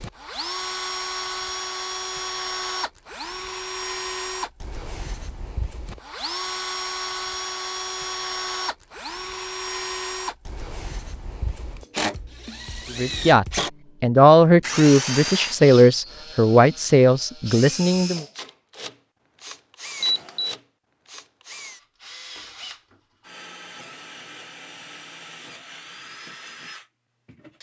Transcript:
Great yacht, and all her crew of British sailors, her white sails glistening in the moon.